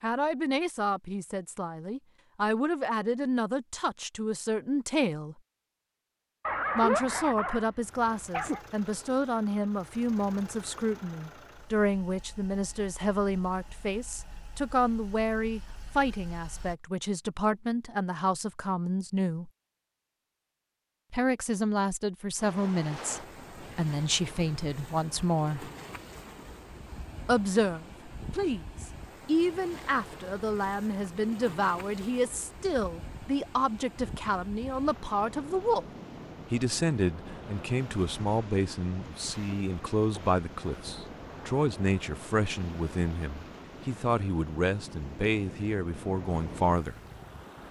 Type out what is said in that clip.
"Had I been Aesop," he said slyly, "I would have added another touch to a certain tale." Montresor put up his glasses and bestowed on him a few moments of scrutiny, during which the minister's heavily marked face took on the wary, fighting aspect which his department and the House of Commons knew. Paroxysm lasted for several minutes, and then she fainted once more. "Observe, please. Even after the lamb has been devoured, he is still the object of calumny on the part of the wolf." He descended and came to a small basin of sea enclosed by the cliffs. Troy's nature freshened within him. He thought he would rest and bathe here before going farther.